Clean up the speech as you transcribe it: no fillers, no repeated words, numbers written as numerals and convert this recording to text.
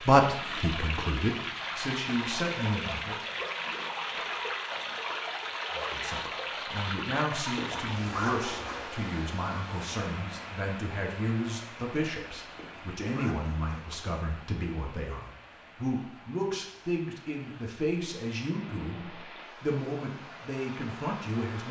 "But," he concluded, "since you sent me about it, and it now seems to me worse to use my uncle's sermons than to have used the bishop's, which anyone might discover to be what they are, who looks things in the face as you do the moment they confront you as